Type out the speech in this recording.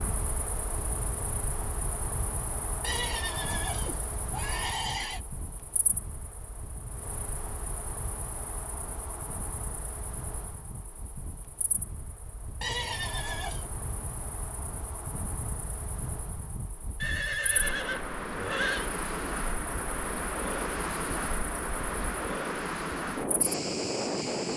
(no speech)